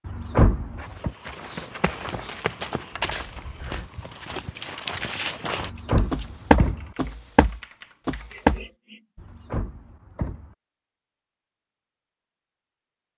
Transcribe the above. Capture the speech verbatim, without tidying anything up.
(no speech)